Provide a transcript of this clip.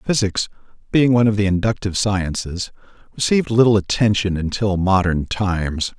Physics, being one of the inductive sciences, received little attention until modern times.